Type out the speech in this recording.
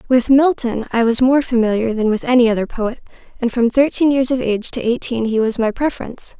With Milton, I was more familiar than with any other poet, and from 13 years of age to 18 he was my preference.